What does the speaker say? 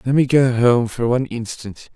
Let me go home for one instant.